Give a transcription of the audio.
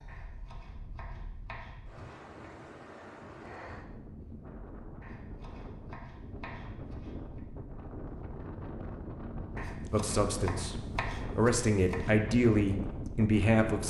of substance, arresting it ideally in behalf of